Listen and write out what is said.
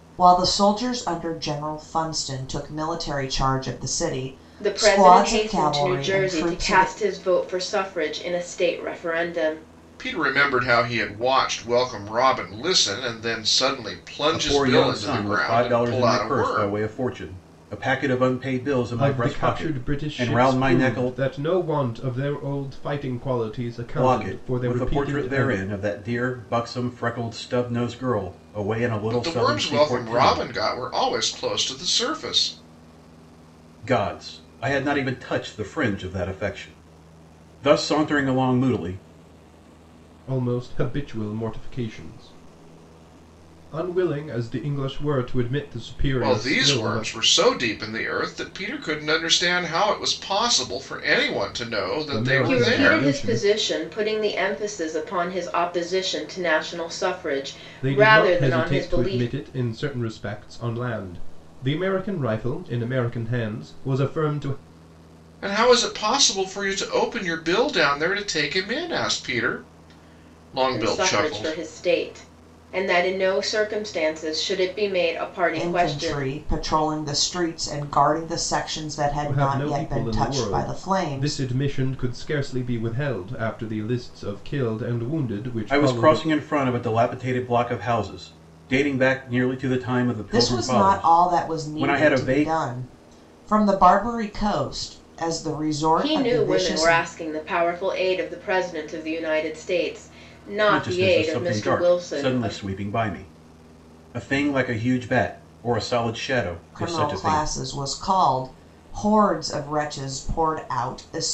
While the soldiers under General Funston took military charge of the city, the president hastened to New Jersey to cast his vote for suffrage in a state referendum. Peter remembered how he had watched Welcome Robin listen and then suddenly plunge his bill into the ground and pull out a worm. By way of fortune, a packet of unpaid bills in my breast pocket, and round my neck that no want of their old fighting qualities accounted for their repeated portrait therein of that dear, buxom, freckled, stub-nosed girl away in a little southern seaport. The worms Welcome Robin got were always close to the surface. Gods, I had not even touched the fringe of that affection. Thus sauntering along moodily, almost habitual mortifications. Unwilling as the English were to admit the superior skill. Well, these worms were so deep in the earth that Peter couldn't understand how it was possible for anyone to know that they were there. He repeated his position, putting the emphasis upon his opposition to national suffrage rather than on his belief. They did not hesitate to admit it in certain respects on land. The American rifle, in American hands, was affirmed to... And how is it possible for you to open your bill down there to take him in? Asked Peter. Longbill chuckled. For his state, and that in no circumstances should it be made a party question. Infantry patrolling the streets and guarding the sections that had not yet been touched by the flames. This admission could scarcely be withheld after the lists of killed and wounded which I was crossing in front of a dilapidated block of houses, dating back nearly to the time of the Pilgrim Fathers. This was not all that was needed to be done. From the Barbary Coast, as the resort he knew women were asking the powerful aid of the President of the United States, not the aid of Mr. Wilson. Suddenly sweeping by me. A thing like a huge bat, or a solid shadow, if such a thing. Criminal classes was called. Hordes of wretches poured out,